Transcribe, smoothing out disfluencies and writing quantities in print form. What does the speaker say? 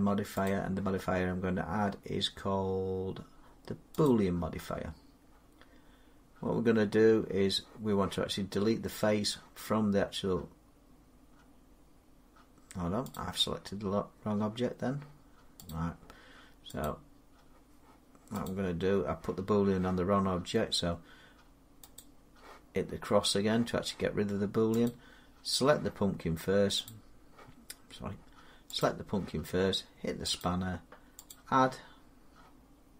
modifier, and the modifier I'm going to add is called the Boolean modifier. What we're going to do is we want to actually delete the face from the actual, hold on, I've selected the wrong object then. Right, so what I'm going to do, I put the Boolean on the wrong object, so hit the cross again to actually get rid of the Boolean. Select the pumpkin first, hit the spanner, add,